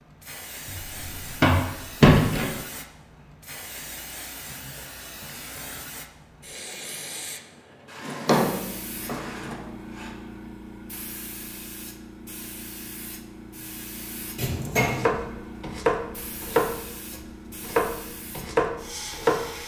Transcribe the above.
(no speech)